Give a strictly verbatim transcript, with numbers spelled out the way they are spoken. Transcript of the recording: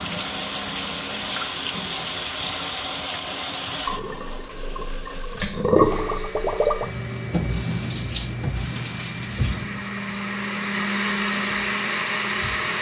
(no speech)